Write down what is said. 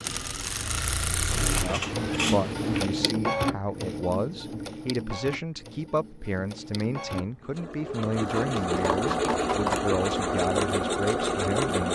But you see how it was. He had a position to keep up appearance, to maintain, couldn't be familiar during the years with the girls who gathered his grapes for him